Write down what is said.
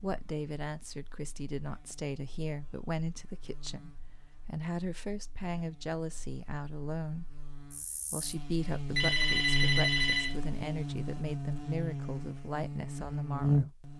What David answered Christie did not stay to hear, but went into the kitchen, and had her first pang of jealousy out alone, while she beat up the buckwheats for breakfast with an energy that made them miracles of lightness on the morrow.